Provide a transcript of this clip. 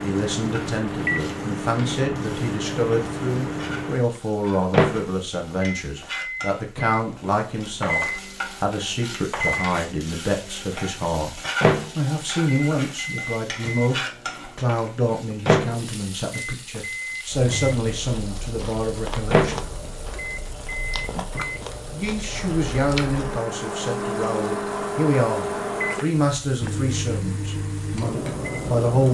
He listened attentively and fancied that he discovered through 3 or 4 rather frivolous adventures that the Count, like himself, had a secret to hide in the depths of his heart. "I have seen him once," replied Grimaud, a cloud darkening his countenance at the picture so suddenly summoned to the bar of recollection. Guiche, who was young and impulsive, said to Raoul, "Here we are, 3 masters and 3 servants. By the whole